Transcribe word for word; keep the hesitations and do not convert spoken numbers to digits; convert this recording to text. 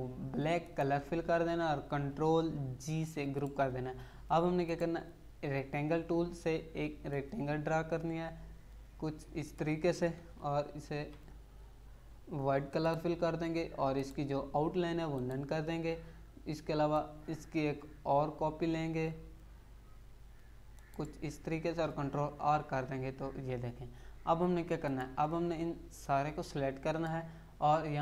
Black colour fill कर देना और कंट्रोल जी से ग्रुप कर देना। अब हमने क्या करना, रेक्टेंगल टूल से एक रेक्टेंगल ड्रा करनी है कुछ इस तरीके से, और इसे वाइट कलर फिल कर देंगे और इसकी जो आउटलाइन है वो नन कर देंगे। इसके अलावा इसकी एक और कॉपी लेंगे कुछ इस तरीके से और कंट्रोल आर कर देंगे। तो ये देखें, अब हमने क्या करना है, अब हमने इन सारे को सिलेक्ट करना है और